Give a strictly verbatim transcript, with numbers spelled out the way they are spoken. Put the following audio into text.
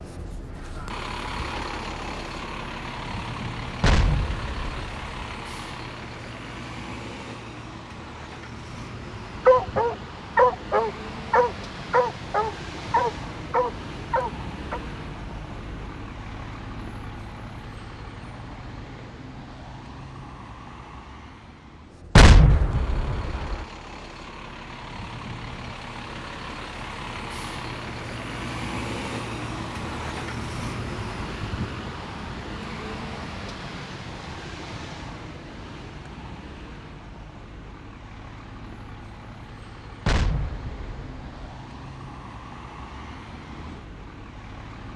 (no speech)